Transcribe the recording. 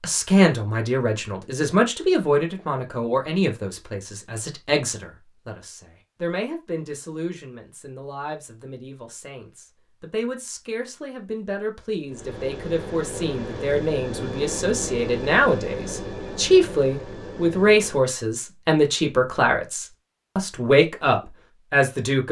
A scandal, my dear Reginald, is as much to be avoided at Monaco or any of those places as at Exeter, let us say. There may have been disillusionments in the lives of the medieval saints, but they would scarcely have been better pleased if they could have foreseen that their names would be associated nowadays, chiefly with racehorses and the cheaper clarets. Must wake up, as the Duke